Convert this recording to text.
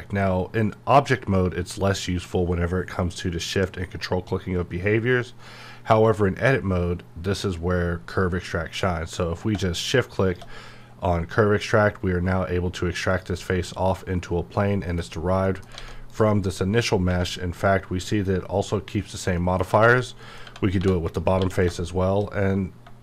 Now, in object mode, it's less useful whenever it comes to the shift and control clicking of behaviors. However, in edit mode, this is where curve extract shines. So if we just shift click on curve extract, we are now able to extract this face off into a plane, and it's derived from this initial mesh. In fact, we see that it also keeps the same modifiers. We could do it with the bottom face as well, and